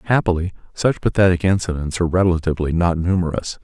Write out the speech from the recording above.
Happily, such pathetic incidents are relatively not numerous.